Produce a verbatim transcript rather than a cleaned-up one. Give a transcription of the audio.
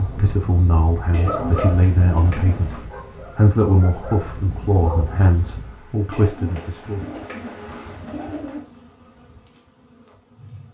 pitiful gnarled hands as he lay there on the pavement, hands that were more hoof and claw than hands, all twisted and distorted.